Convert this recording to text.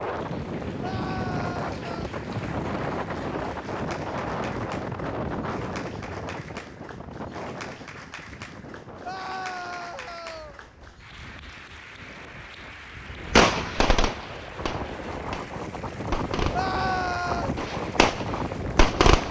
(no speech)